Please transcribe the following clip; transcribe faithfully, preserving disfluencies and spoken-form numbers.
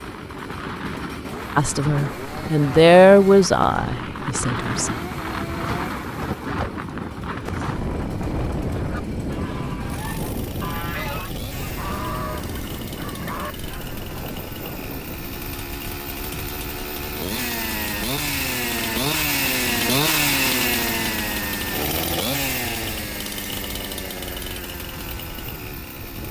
Asked of her, and there was I, he said to himself.